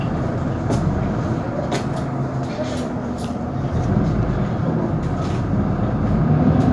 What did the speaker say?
(no speech)